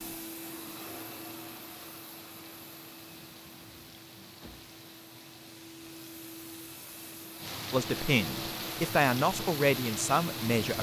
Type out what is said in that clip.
Was depend. If they are not already in some measure